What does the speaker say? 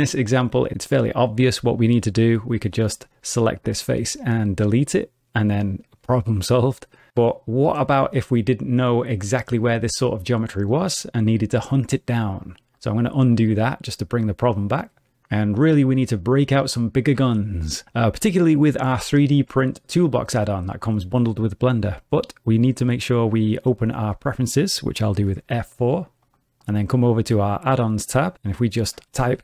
this example, it's fairly obvious what we need to do. We could just select this face and delete it, and then problem solved. But what about if we didn't know exactly where this sort of geometry was and needed to hunt it down? So I'm going to undo that just to bring the problem back. And really we need to break out some bigger guns, particularly with our 3D Print Toolbox add-on that comes bundled with Blender. But we need to make sure we open our preferences, which I'll do with F4, and then come over to our add-ons tab. And if we just type